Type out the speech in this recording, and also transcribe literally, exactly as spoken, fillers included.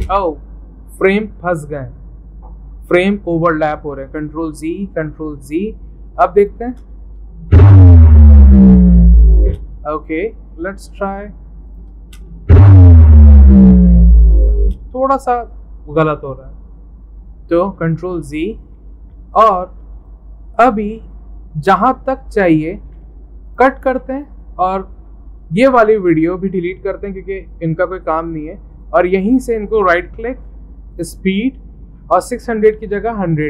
ओ frame फंस गए, frame overlap हो रहे हैं। कंट्रोल जी, कंट्रोल जी। अब देखते हैं। Okay let's try. थोड़ा सा गलत हो रहा है, तो कंट्रोल जी। और अभी जहां तक चाहिए कट करते हैं और ये वाली वीडियो भी डिलीट करते हैं क्योंकि इनका कोई काम नहीं है। और यहीं से इनको राइट क्लिक, स्पीड और सिक्स हंड्रेड की जगह हंड्रेड